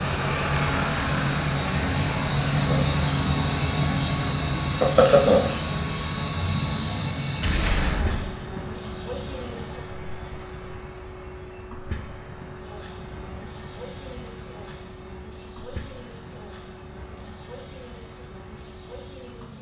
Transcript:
Cepat ketemu.